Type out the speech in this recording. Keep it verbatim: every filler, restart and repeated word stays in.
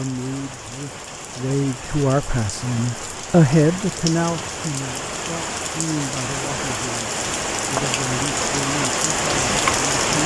Way to our passing. Ahead, the canal steamer stopped seen by the water gate.